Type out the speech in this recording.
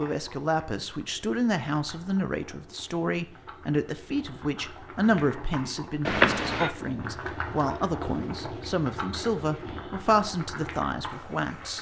of Aesculapius, which stood in the house of the narrator of the story, and at the feet of which a number of pence had been placed as offerings, while other coins, some of them silver, were fastened to the thighs with wax.